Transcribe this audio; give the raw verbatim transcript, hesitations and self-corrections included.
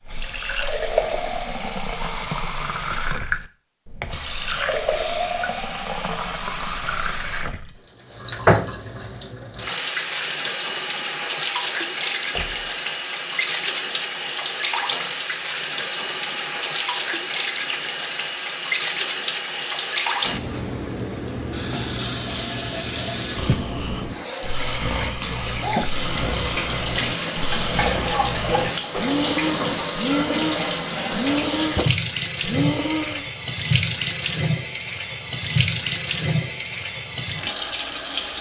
(no speech)